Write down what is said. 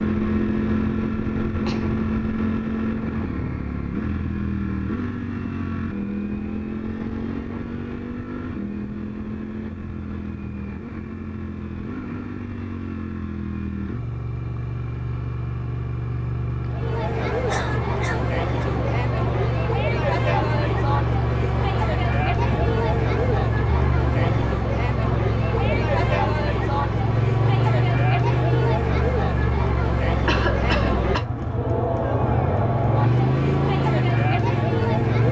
(no speech)